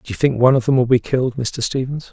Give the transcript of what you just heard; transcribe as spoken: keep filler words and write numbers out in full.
Do you think one of them will be killed, Mister Stevens?